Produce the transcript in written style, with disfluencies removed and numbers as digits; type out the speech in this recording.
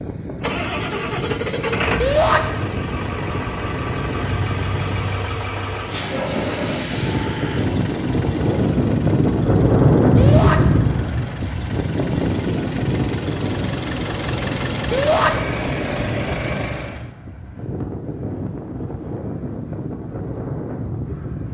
What? What? What?